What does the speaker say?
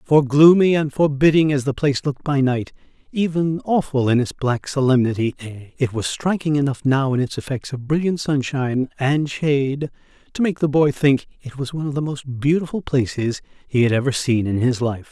For gloomy and forbidding as the place looked by night, even awful in its black solemnity, it was striking enough now in its effects of brilliant sunshine and shade to make the boy think it was one of the most beautiful places he had ever seen in his life.